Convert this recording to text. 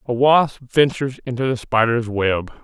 A wasp ventures into the spider's web.